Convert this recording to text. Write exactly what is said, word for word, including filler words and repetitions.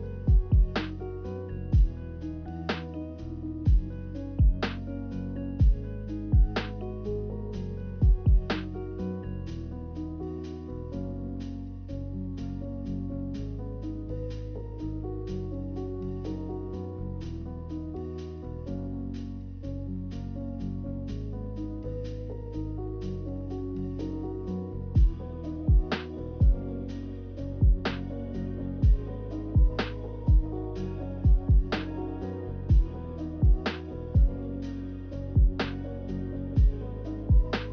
(no speech)